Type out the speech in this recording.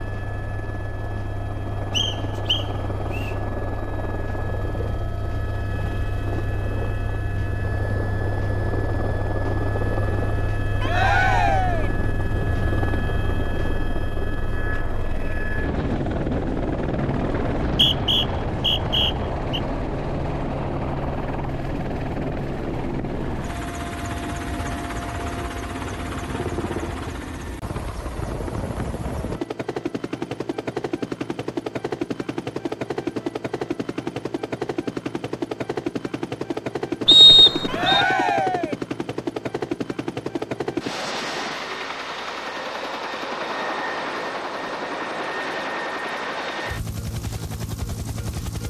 (no speech)